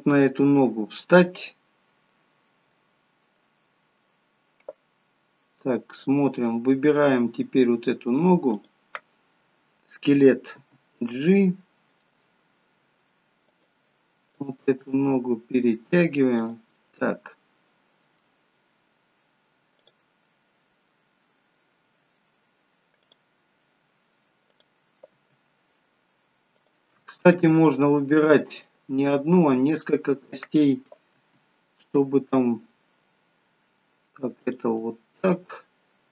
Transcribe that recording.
на эту ногу встать. Так, смотрим, выбираем теперь вот эту ногу, скелет G, вот эту ногу перетягиваем, так, кстати, можно выбирать не одну, а несколько костей, чтобы там, как это вот так,